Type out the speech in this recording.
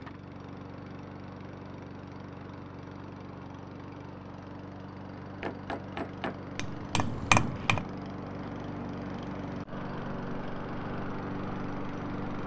(no speech)